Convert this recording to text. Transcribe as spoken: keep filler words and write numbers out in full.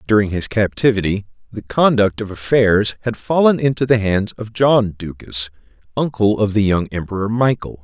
During his captivity, the conduct of affairs had fallen into the hands of John Ducas, uncle of the young Emperor Michael.